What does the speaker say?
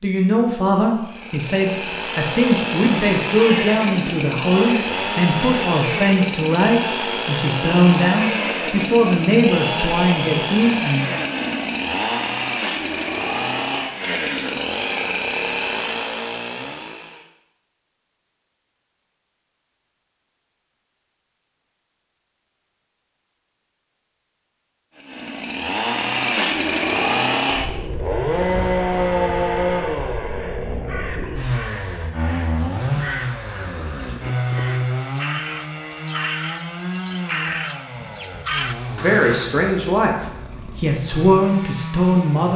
"Do you know, father," he said, "I think we'd best go down into the hollow, and put our fence to rights, which is blown down, before the neighbours' swine get in and—" Very strange life. He had sworn to stone Mother